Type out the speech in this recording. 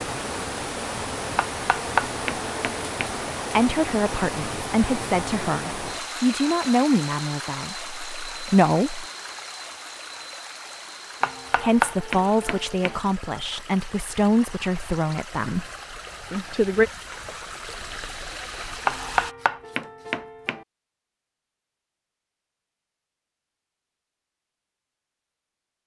entered her apartment and had said to her, "You do not know me, mademoiselle." "No." Hence the falls which they accomplish and the stones which are thrown at them. To the